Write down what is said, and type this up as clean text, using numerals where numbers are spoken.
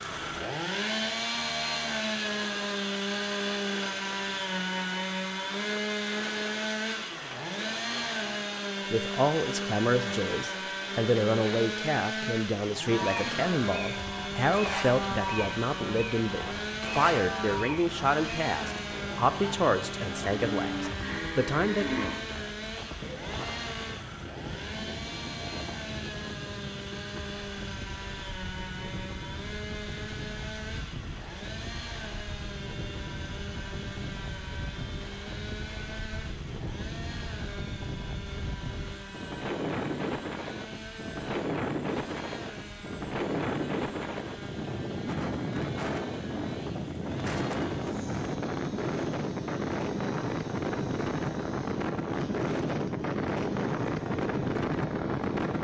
With all its clamorous joys, and then a runaway cab came down the street like a cannonball, Harold felt that he had not lived in vain. Fired, the ringing shot and passed, hotly charged and sank at last. The time that